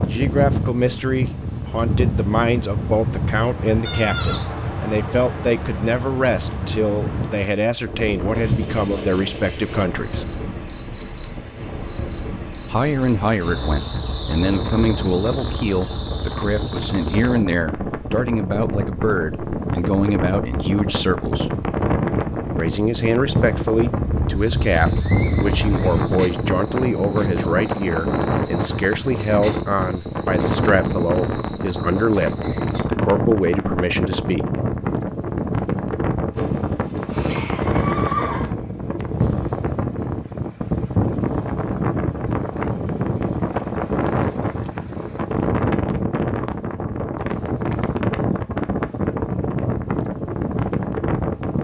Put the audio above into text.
Geographical mystery haunted the minds of both the Count and the captain, and they felt they could never rest till they had ascertained what had become of their respective countries. Higher and higher it went, and then coming to a level keel, the craft was sent here and there, darting about like a bird, and going about in huge circles. Raising his hand respectfully to his cap, which he wore poised jauntily over his right ear and scarcely held on by the strap below his under lip, the corporal waited permission to speak.